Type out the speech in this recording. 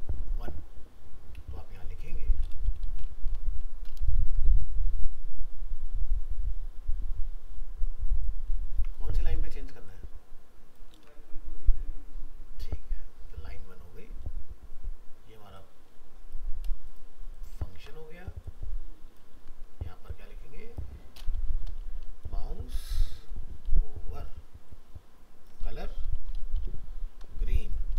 1, तो आप यहाँ लिखेंगे कौन सी लाइन पे चेंज करना है? ठीक है, तो लाइन 1 हो गई, ये हमारा फंक्शन हो गया। यहाँ पर क्या लिखेंगे? Mouse over colour green.